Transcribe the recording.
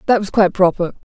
That was quite proper.